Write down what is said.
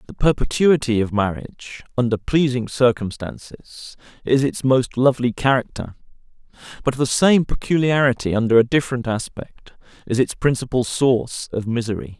The perpetuity of marriage, under pleasing circumstances, is its most lovely character, but the same peculiarity under a different aspect is its principal source of misery.